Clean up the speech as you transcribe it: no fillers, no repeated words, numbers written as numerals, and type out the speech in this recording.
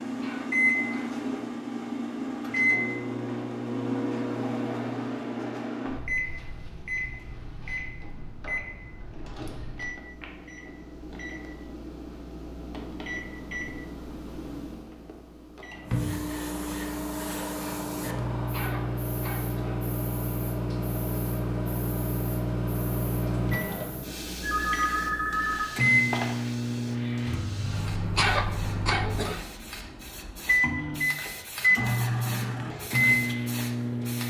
(no speech)